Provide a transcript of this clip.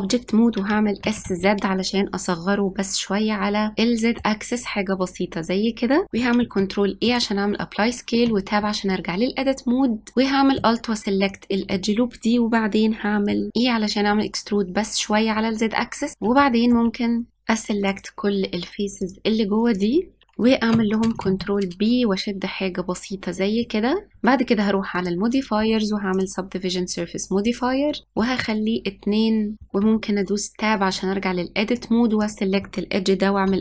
object mode وهعمل SZ علشان اصغره بس شويه على LZ axis حاجه بسيطه زي كده، وهعمل كنترول A عشان اعمل apply scale وتاب عشان ارجع للedit مود، وهعمل alt وselect الedge loop دي، وبعدين هعمل E علشان اعمل extrude بس شويه على الZ axis، وبعدين ممكن اسلكت كل الفيسز اللي جوه دي واعمل لهم كنترول B واشد حاجه بسيطه زي كده. بعد كده هروح على الموديفايرز وهعمل subdivision surface modifier وهخليه 2، وممكن ادوس تاب عشان ارجع للedit مود واسلكت الادج ده واعمل